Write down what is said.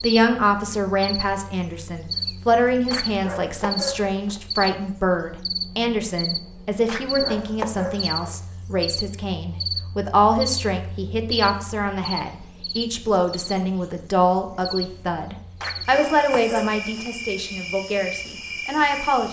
The young officer ran past Anderson, fluttering his hands like some strange, frightened bird. Anderson, as if he were thinking of something else, raised his cane. With all his strength he hit the officer on the head, each blow descending with a dull, ugly thud. "I was led away by my detestation of vulgarity, and I apologize.